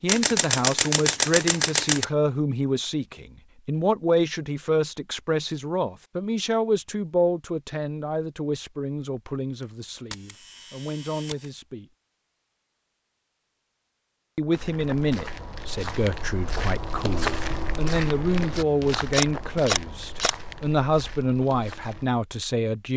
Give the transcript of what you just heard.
He entered the house almost dreading to see her whom he was seeking. In what way should he first express his wrath? But Michel was too bold to attend either to whisperings or pullings of the sleeve, and went on with his speech. "Be with him in a minute," said Gertrude quite coolly. And then the room door was again closed, and the husband and wife had now to say adieu.